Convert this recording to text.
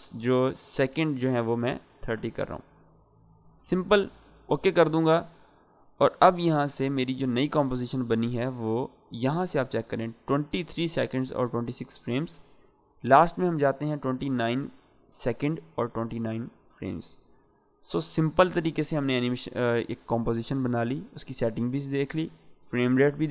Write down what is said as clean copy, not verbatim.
जो सेकंड जो है वो मैं 30 कर रहा हूँ। सिंपल ओके कर दूंगा। और अब यहाँ से मेरी जो नई कॉम्पोजिशन बनी है वो यहाँ से आप चेक करें 23 सेकंड्स और 26 फ्रेम्स। लास्ट में हम जाते हैं 29 सेकंड और 29 फ्रेम्स। सो सिंपल तरीके से हमने एनिमेशन एक कॉम्पोजिशन बना ली, उसकी सेटिंग भी देख ली, फ्रेम रेट भी